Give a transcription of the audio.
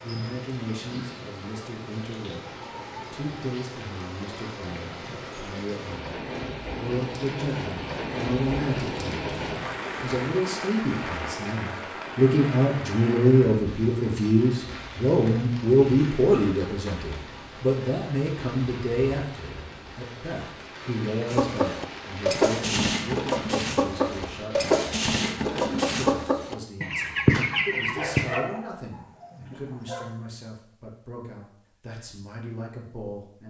The United Nations has listed winter weather 2 days behind Mr. Climate and year end. Hello, TikTok. How are you today? It was a little sleepy last night. Looking out dreamily over beautiful views, Rome will be poorly represented. But that may come the day after. Macbeth, who lay on his back and was taking wicked gestures to a sharp knife. Sugar was the answer. It was the smell or nothing. I couldn't restrain myself, but broke out, "That's mighty like a bull," and